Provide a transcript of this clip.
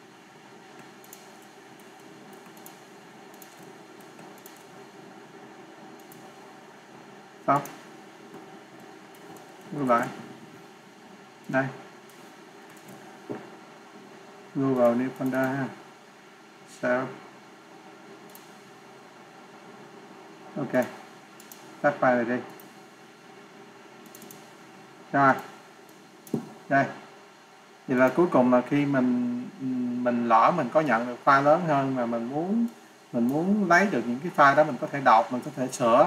Xong. Ngược lại. Đây. Vô vào new folder ha. Save. Ok. Tắt file này đi. Rồi. Đây. Vậy là cuối cùng là khi mình lỡ mình có nhận được file lớn hơn mà mình muốn lấy được những cái file đó, mình có thể đọc, mình có thể sửa.